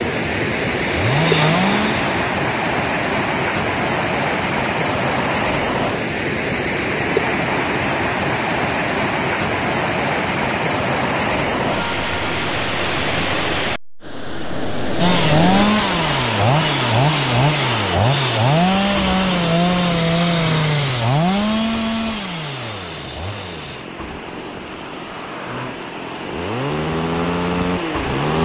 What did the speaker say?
(no speech)